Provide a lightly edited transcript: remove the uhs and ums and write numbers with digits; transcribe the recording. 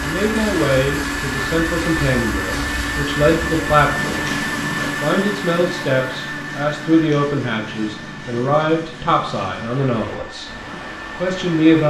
made my way to the central companionway, which led to the platform. I climbed its metal steps, passed through the open hatches, and arrived topside on the Nautilus. Question me about